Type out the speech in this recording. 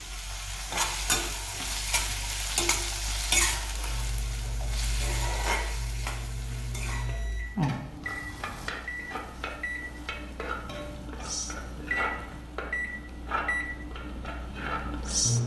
(no speech)